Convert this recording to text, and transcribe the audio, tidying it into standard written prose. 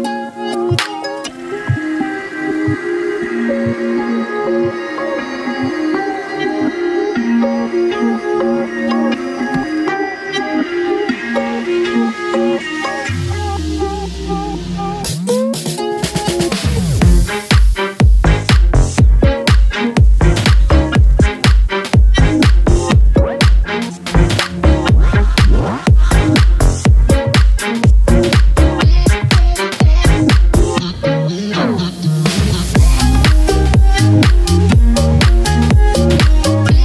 (no speech)